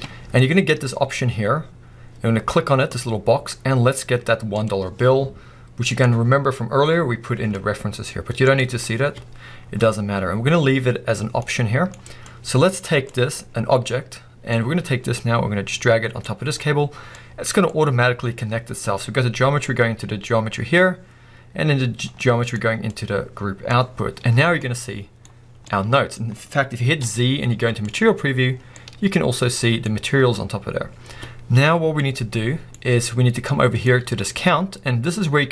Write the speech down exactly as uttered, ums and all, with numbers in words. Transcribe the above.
And you're gonna get this option here. You're gonna click on it, this little box, and let's get that one dollar bill, which you can remember from earlier, we put in the references here, but you don't need to see that. It doesn't matter. And we're gonna leave it as an option here. So let's take this, an object, and we're gonna take this now, we're gonna just drag it on top of this cable. It's gonna automatically connect itself. So we've got the geometry going into the geometry here, and then the geometry going into the group output. And now you're gonna see our notes. In fact, if you hit Z and you go into material preview, you can also see the materials on top of there. Now what we need to do is we need to come over here to this count, and this is where you